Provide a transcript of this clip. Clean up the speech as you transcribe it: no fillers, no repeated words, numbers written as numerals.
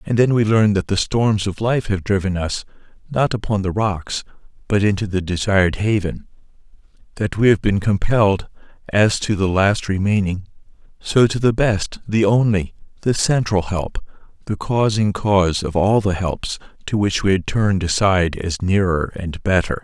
And then we learn that the storms of life have driven us, not upon the rocks, but into the desired haven, that we have been compelled, as to the last remaining, so to the best, the only, the central help, the causing cause of all the helps to which we had turned aside as nearer and better.